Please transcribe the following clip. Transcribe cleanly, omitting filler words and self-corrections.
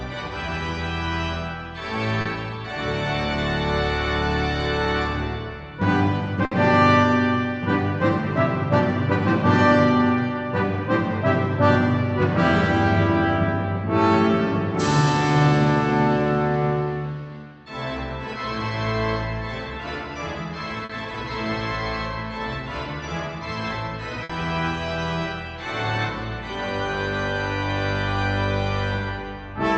(no speech)